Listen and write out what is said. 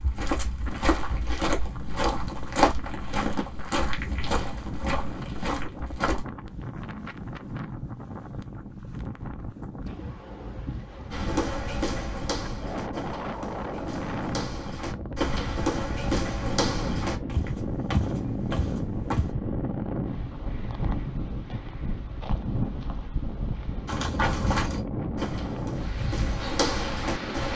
(no speech)